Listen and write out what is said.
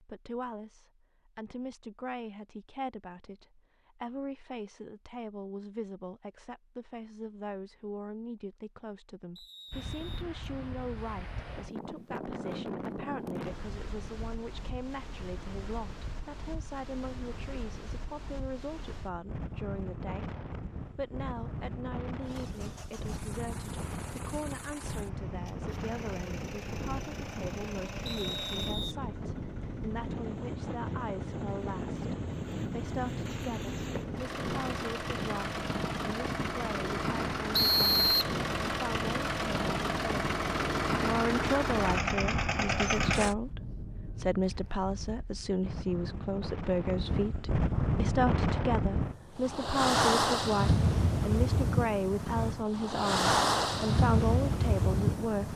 But to Alice, and to Mr. Grey had he cared about it, every face at the table was visible except the faces of those who were immediately close to them. He seemed to assume no right, as he took that position apparently because it was the one which came naturally to his lot. That hillside among the trees is a popular resort at Baden during the day, but now, at night in the evening, it was deserted. The corner answering to theirs at the other end was the part of the table most removed from their sight, and that on which their eyes fell last. They started together. Mr. Parsley was his right, and Mr. Grey was right on his left, and found "You are in trouble, I fear, Mr. Fitzgerald," said Mr. Palliser as soon as he was close at Burgo's feet. They started together. Mr. Palliser with his wife, and Mr. Grey with Alice on his arm, and found all the tables at work.